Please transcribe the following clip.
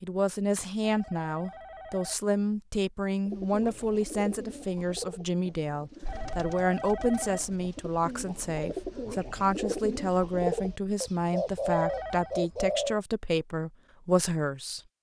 It was in his hand now, those slim, tapering, wonderfully sensitive fingers of Jimmie Dale that were an open sesame to locks and safe, subconsciously telegraphing to his mind the fact that the texture of the paper was hers.